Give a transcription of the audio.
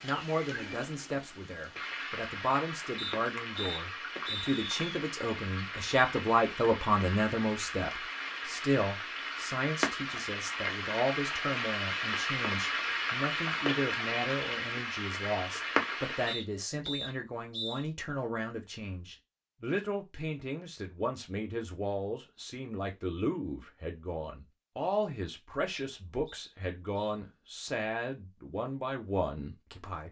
Not more than a dozen steps were there, but at the bottom stood the guardroom door, and through the chink of its opening, a shaft of light fell upon the nethermost step. Still, science teaches us that with all this turmoil and change, nothing either of matter or energy is lost, but that it is simply undergoing one eternal round of change. Little paintings that once made his walls seem like the Louvre had gone. All his precious books had gone sad one by one. Occupied